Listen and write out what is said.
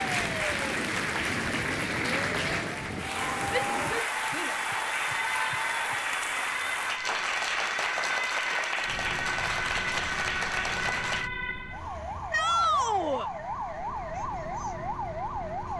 (no speech)